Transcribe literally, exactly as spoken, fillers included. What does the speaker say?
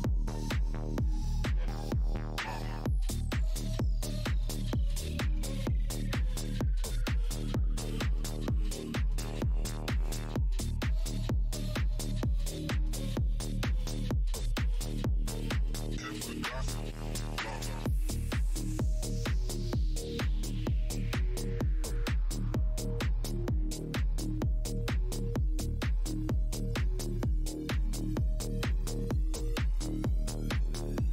(no speech)